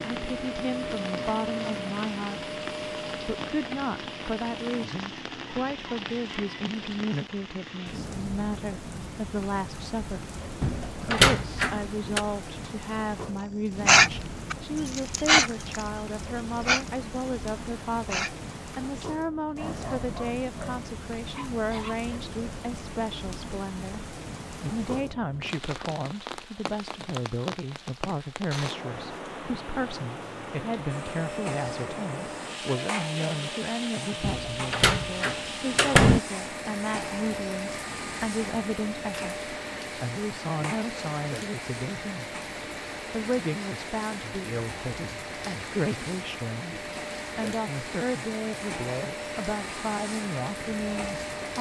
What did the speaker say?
I pitied him from the bottom of my heart, but could not, for that reason, quite forgive his incommunicativeness in the matter of the Last Supper. For this I resolved to have my revenge. She was the favorite child of her mother as well as of her father, and the ceremonies for the day of consecration were arranged with especial splendor. In the daytime she performed, to the best of her ability, the part of her mistress, whose person, it had been carefully ascertained, was unknown to any of the passengers on board. He said little, and that moodily, and with evident effort. And we saw no signs of its abating. The rigging was found to be ill-fitted and greatly strained. And on the third day of the blow, about 5 in the afternoon,